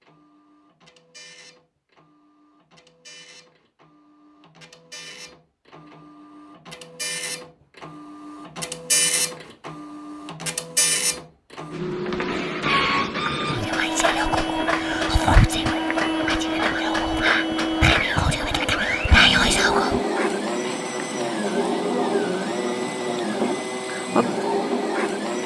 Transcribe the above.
(no speech)